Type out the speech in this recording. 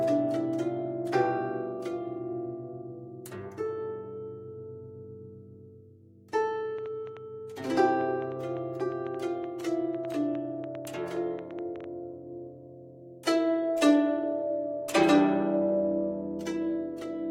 (no speech)